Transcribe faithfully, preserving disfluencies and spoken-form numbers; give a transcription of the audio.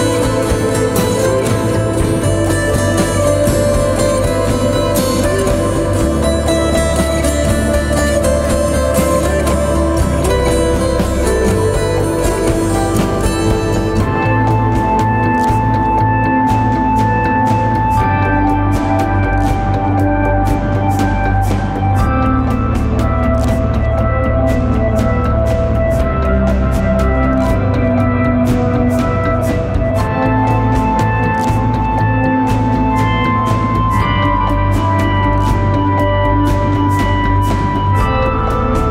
(no speech)